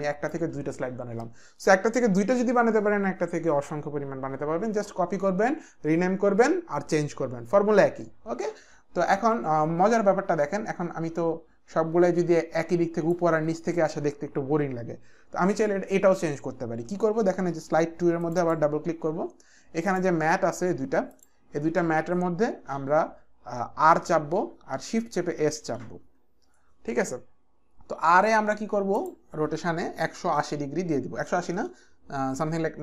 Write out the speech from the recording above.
একটা থেকে দুইটা স্লাইড বানালাম। সো একটা থেকে দুইটা যদি বানাতে পারেন, একটা থেকে অসংখ্য পরিমাণ বানাতে পারবেন। জাস্ট কপি করবেন, রিনেম করবেন আর চেঞ্জ করবেন, ফর্মুলা একই। ওকে, তো এখন মজার ব্যাপারটা দেখেন, এখন আমি তো সবগুলাই যদি একই দিক থেকে উপর আর নিচ থেকে আসে দেখতে একটু বোরিং লাগে, তো আমি চাইলে এটাও চেঞ্জ করতে পারি। কি করব দেখেন, এই যে স্লাইড 2 এর মধ্যে আবার ডাবল ক্লিক করব। এখানে যে ম্যাট আছে এই দুইটা ম্যাটের মধ্যে আমরা আর চাপবো আর শিফট চেপে এস চাপবো, ঠিক আছে। তো আর এ আমরা কি করব, রোটেশনে 180 ডিগ্রি দিয়ে দিব, 180 না, সামথিং লাইক